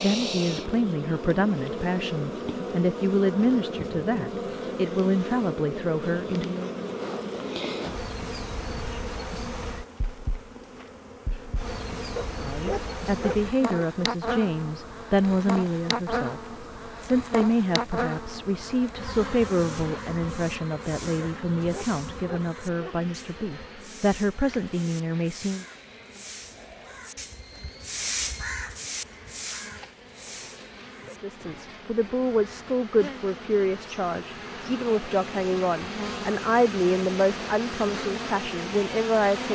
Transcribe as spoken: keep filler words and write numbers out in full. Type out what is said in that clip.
Vanity is plainly her predominant passion, and if you will administer to that, it will infallibly throw her into your... At the behavior of Missus James, then was Amelia herself. Since they may have, perhaps, received so favourable an impression of that lady from the account given of her by Mister Booth, that her present demeanour may seem... distance, for the bull was still good for a furious charge, even with Jock hanging on, and eyed me in the most unpromising fashion whenever I